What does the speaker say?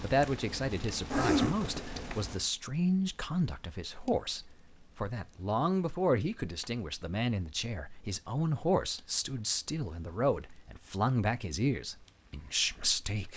But that which excited his surprise most was the strange conduct of his horse, for that long before he could distinguish the man in the chair, his own horse stood still in the road and flung back his ears. "Strange mistake!"